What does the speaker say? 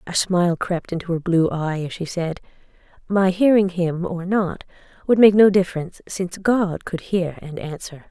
A smile crept into her blue eye as she said, "My hearing him or not would make no difference, since God could hear and answer."